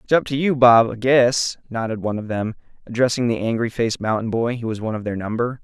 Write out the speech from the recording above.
"It's up to you, Bob, I guess," nodded one of them, addressing the angry-faced mountain boy who was one of their number.